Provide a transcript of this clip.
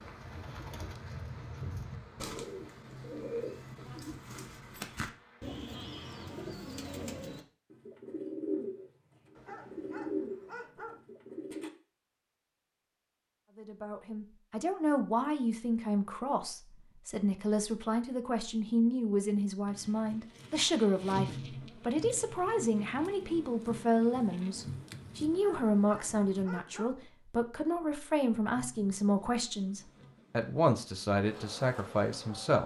About him. I don't know why you think I'm cross, said Nicholas, replying to the question he knew was in his wife's mind. The sugar of life. But it is surprising how many people prefer lemons. She knew her remark sounded unnatural, but could not refrain from asking some more questions. At once decided to sacrifice himself